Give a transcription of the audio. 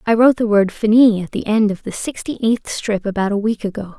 I wrote the word fini at the end of the 68th strip about a week ago.